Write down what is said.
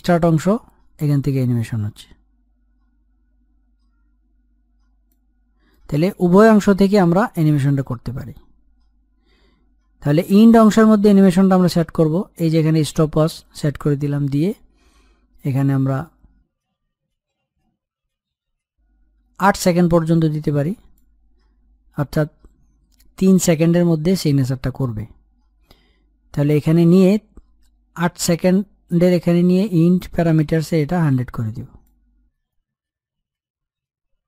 Start অংশ এখান থেকে অ্যানিমেশন হচ্ছে। তাহলে উভয় অংশ থেকে আমরা অ্যানিমেশনটা করতে পারি। তাহলে ইন্ড অংশের মধ্যে অ্যানিমেশনটা আমরা সেট করব। এই যে এখানে স্টপ ওয়াচ সেট করে দিলাম, দিয়ে এখানে আমরা 8 সেকেন্ড পর্যন্ত দিতে পারি, অর্থাৎ 3 সেকেন্ডের মধ্যে সিগনেচারটা করবে। তাহলে এখানে নিয়ে 8 সেকেন্ডের এখানে নিয়ে ইন্ট প্যারামিটারসে এটা 100 করে দিব।